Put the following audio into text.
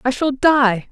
I shall die.